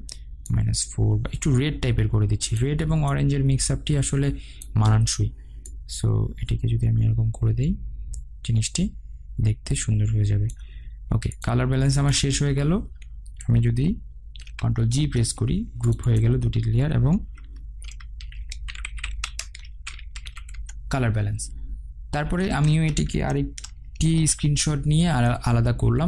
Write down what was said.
-4 একটু রেড টাইপের করে দিচ্ছি রেড এবং অরেঞ্জের মিক্স আপটি আসলে মানানসই সো এটাকে যদি আমি এরকম করে দেই জিনিসটি দেখতে সুন্দর হয়ে যাবে ওকে কালার ব্যালেন্স আমার শেষ হয়ে গেল আমি যদি কন্ট্রোল জি প্রেস করি গ্রুপ হয়ে গেল দুটি লেয়ার এবং কালার ব্যালেন্স তারপরে আমিও এটিকে আরেকটি স্ক্রিনশট নিয়ে আলাদা করলাম